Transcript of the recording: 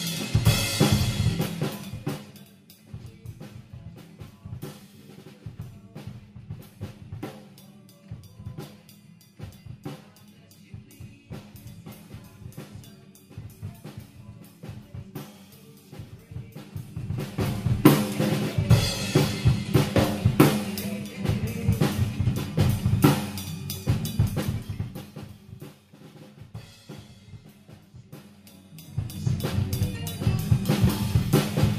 (no speech)